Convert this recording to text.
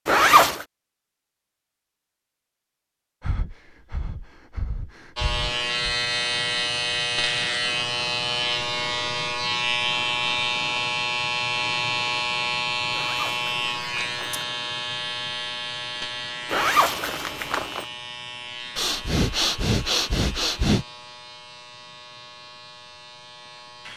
(no speech)